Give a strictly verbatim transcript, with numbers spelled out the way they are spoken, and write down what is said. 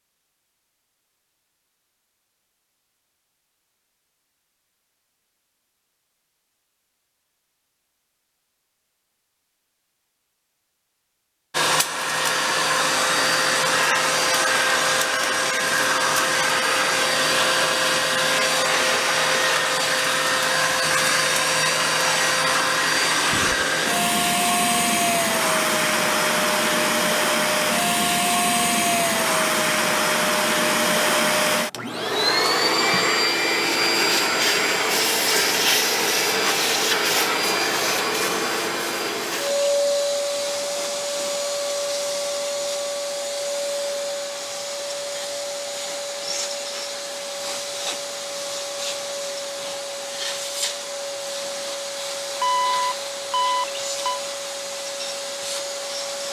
(no speech)